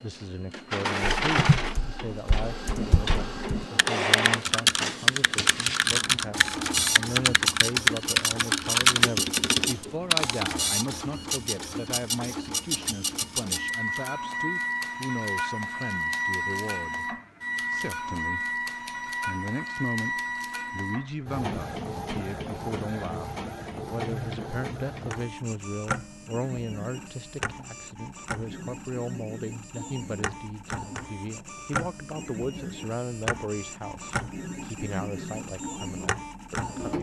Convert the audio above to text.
This is an extraordinary feat, to say that life is a conversation, but compassion, and learn what to praise about their almost probably never. Before I die, I must not forget that I have my executioners to punish, and perhaps too, who knows, some friends to reward. Certainly. And the next moment, Luigi Vanga appeared before Don Juan. Whether his apparent deprivation was real, or only an artistic accident of his corporeal molding, nothing but his deeds would reveal. He walked about the woods that surrounded Melbury's house, keeping out of sight like a criminal.